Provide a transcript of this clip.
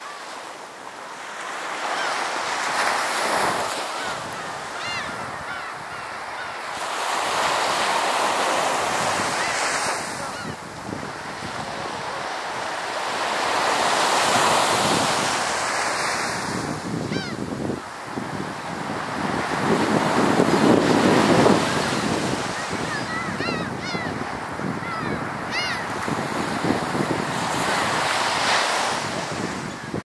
(no speech)